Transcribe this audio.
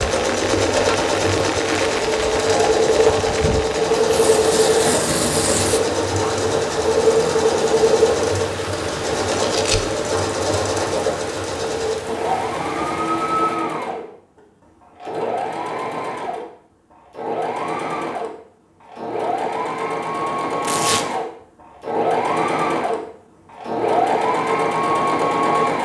(no speech)